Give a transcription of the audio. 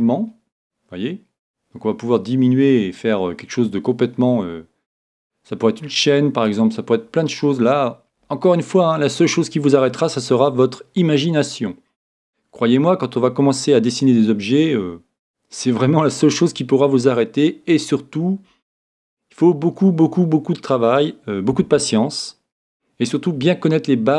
voyez. Donc on va pouvoir diminuer et faire quelque chose de complètement... ça pourrait être une chaîne par exemple, ça pourrait être plein de choses. Là, encore une fois, hein, la seule chose qui vous arrêtera, ça sera votre imagination. Croyez-moi, quand on va commencer à dessiner des objets, c'est vraiment la seule chose qui pourra vous arrêter. Et surtout, il faut beaucoup de travail, beaucoup de patience. Et surtout bien connaître les bases